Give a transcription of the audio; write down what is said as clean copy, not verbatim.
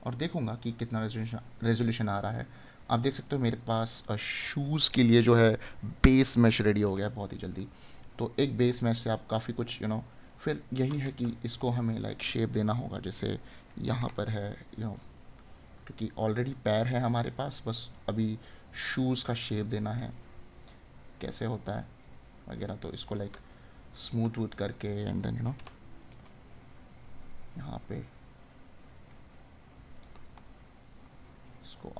और देखूँगा कि कितना रेजोल्यूशन आ रहा है। आप देख सकते हो मेरे पास शूज़ के लिए जो है बेस मैश रेडी हो गया है बहुत ही जल्दी। तो एक बेस मैश से आप काफ़ी कुछ फिर यही है कि इसको हमें लाइक शेप देना होगा, जैसे यहाँ पर है क्योंकि ऑलरेडी पैर है हमारे पास, बस अभी शूज़ का शेप देना है कैसे होता है वगैरह। तो इसको लाइक स्मूथ वूथ करके एंड देन यहाँ पे इसको